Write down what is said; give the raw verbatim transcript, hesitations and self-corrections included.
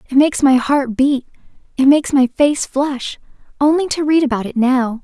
It makes my heart beat. It makes my face flush, only to read about it now.